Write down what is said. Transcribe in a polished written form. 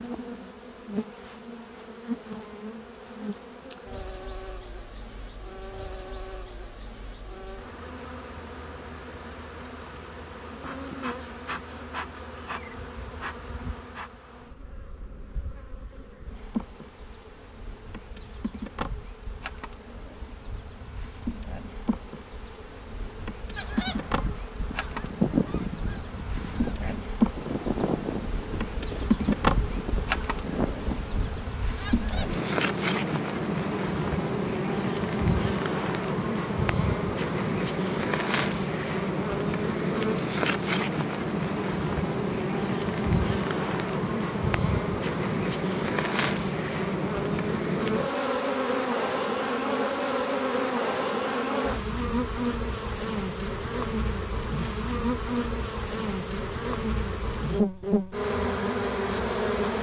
(no speech)